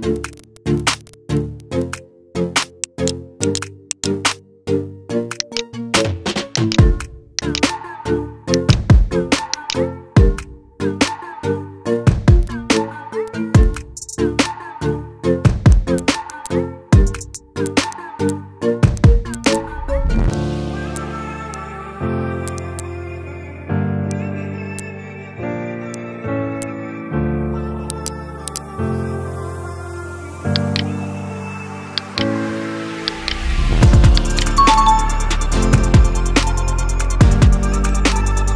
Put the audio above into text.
(no speech)